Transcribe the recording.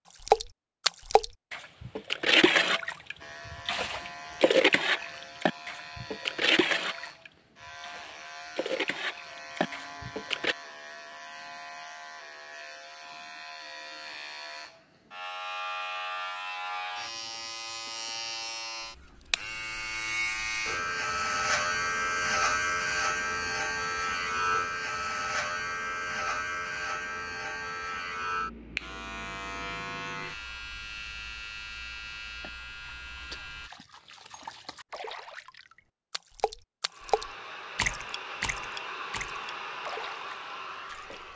(no speech)